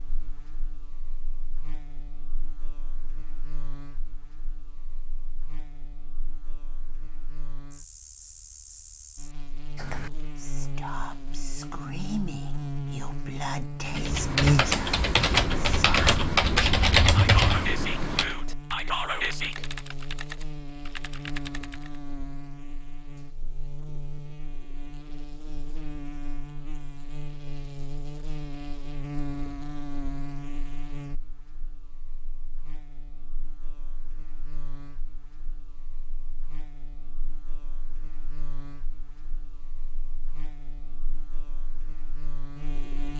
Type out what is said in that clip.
Stop screaming, you blood-taste son. I got a missing boot. I got a missing.